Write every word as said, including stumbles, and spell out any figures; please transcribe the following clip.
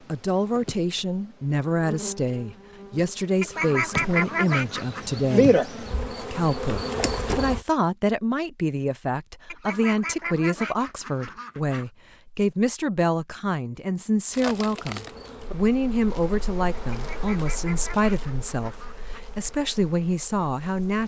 A dull rotation, never at a stay. Yesterday's face to an image of today. Leader. Cowper. But I thought that it might be the effect of the antiquities of Oxford way, gave Mister Bell a kind and sincere welcome, winning him over to like them almost in spite of himself, especially when he saw how natural